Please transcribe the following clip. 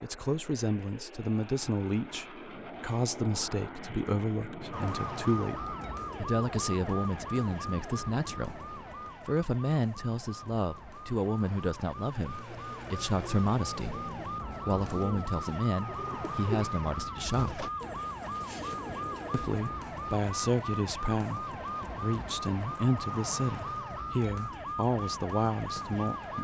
Its close resemblance to the medicinal leech caused the mistake to be overlooked until too late. The delicacy of a woman's feelings makes this natural. For if a man tells his love to a woman who does not love him, it shocks her modesty. While if a woman tells a man, he has no modesty to shock. Swiftly, by a circuitous path, reached and entered the city. Here, all was the wildest tumult.